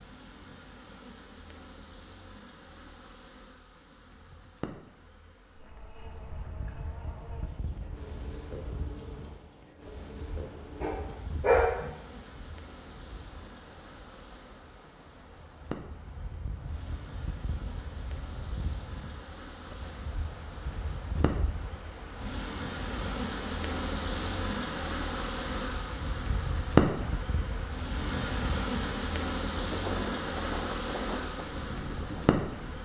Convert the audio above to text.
(no speech)